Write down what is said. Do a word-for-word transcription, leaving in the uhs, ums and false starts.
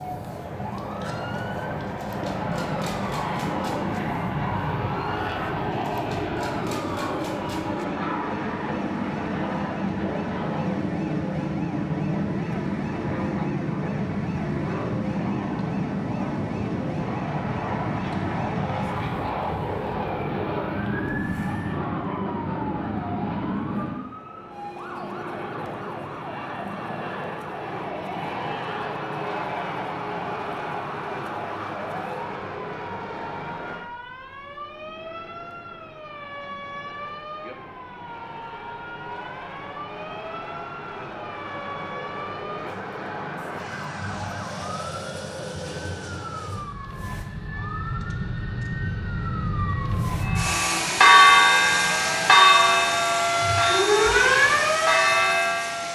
(no speech)